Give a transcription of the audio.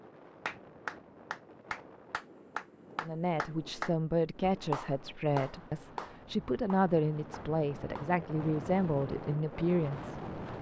On a net which some bird-catchers had spread, she put another in its place that exactly resembled it in appearance.